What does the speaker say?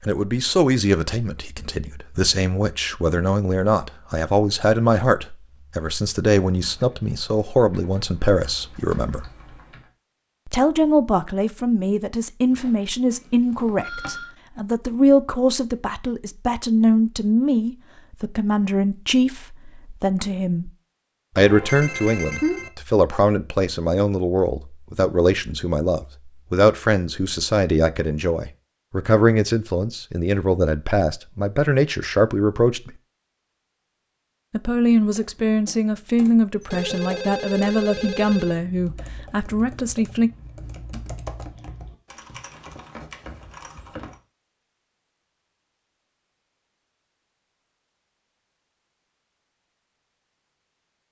And it would be so easy of attainment, he continued, this aim which, whether knowingly or not, I have always had in my heart, ever since the day when you snubbed me so horribly once in Paris, you remember. Tell General Barclay from me that his information is incorrect, and that the real course of the battle is better known to me, the Commander-in-Chief, than to him. I had returned to England to fill a prominent place in my own little world, without relations whom I loved, without friends whose society I could enjoy. Recovering its influence in the interval that had passed, my better nature sharply reproached me. Napoleon was experiencing a feeling of depression like that of an ever-lucky gambler who, after recklessly